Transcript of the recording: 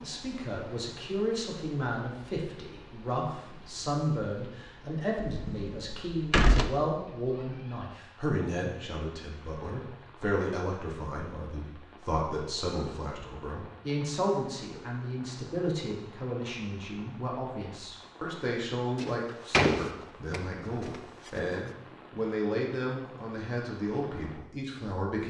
The speaker was a curious-looking man of 50, rough, sunburned, and evidently as keen as a well-worn knife. "Hurry, Ned," shouted Tim Butler, fairly electrified by the thought that suddenly flashed over him. The insolvency and the instability of the coalition regime were obvious. First they shone like silver, then like gold, and when they laid them on the heads of the old people, each flower became